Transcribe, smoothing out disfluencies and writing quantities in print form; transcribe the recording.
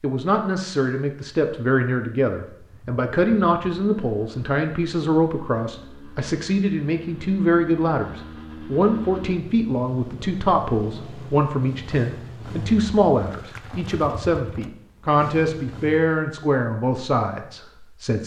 It was not necessary to make the steps very near together, and by cutting notches in the poles and tying pieces of rope across, I succeeded in making 2 very good ladders, one 14 feet long with the 2 top poles, one from each tent, and 2 small ladders, each about 7 feet. "Contest be fair and square on both sides," said